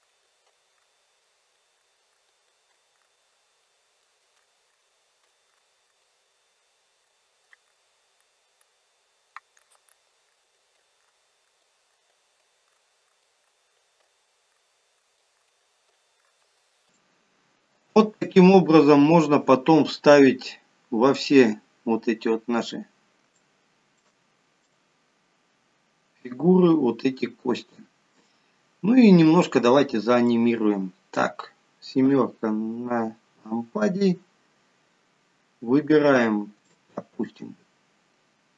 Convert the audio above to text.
Вот таким образом можно потом вставить во все вот эти вот наши фигуры, вот эти кости. Ну и немножко давайте заанимируем. Так, 7 на ампаде. Выбираем, допустим,